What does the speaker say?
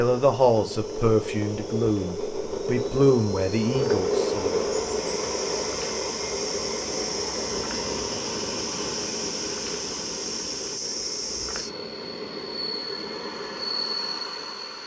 Fill the halls of perfumed gloom With bloom where the eagles soar.